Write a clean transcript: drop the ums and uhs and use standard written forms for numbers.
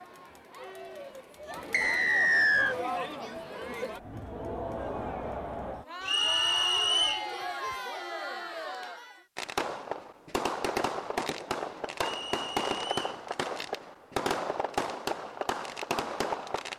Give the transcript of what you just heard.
(no speech)